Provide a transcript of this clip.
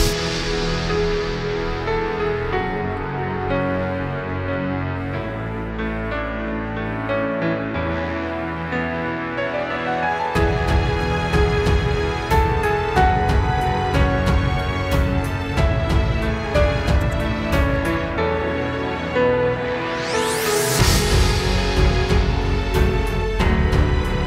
(no speech)